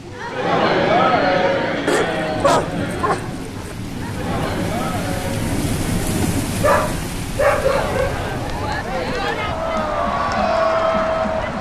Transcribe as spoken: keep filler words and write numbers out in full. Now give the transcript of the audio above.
(no speech)